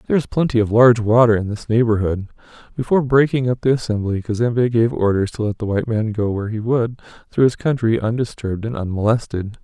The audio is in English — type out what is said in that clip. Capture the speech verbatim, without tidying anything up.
There's plenty of large water in this neighborhood. Before breaking up the assembly, Kazembe gave orders to let the white man go where he would, through his country undisturbed and unmolested.